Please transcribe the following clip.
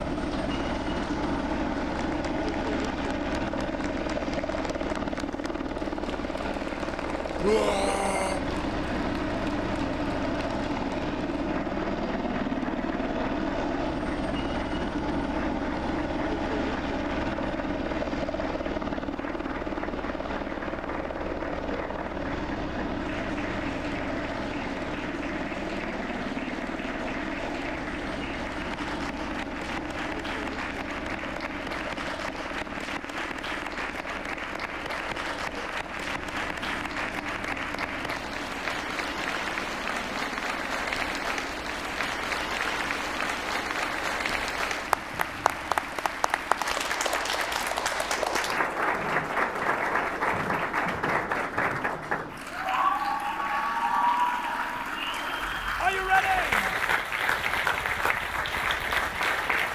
(no speech)